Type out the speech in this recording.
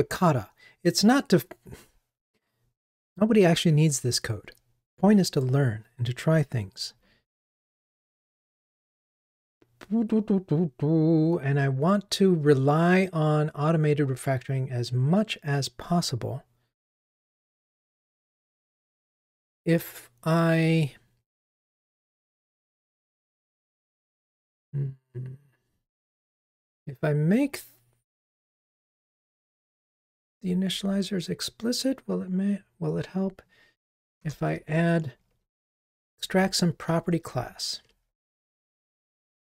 kata. It's not to... Nobody actually needs this code. The point is to learn and to try things. And I want to rely on automated refactoring as much as possible. If I... make the initializers explicit, will it help? If I extract some property class.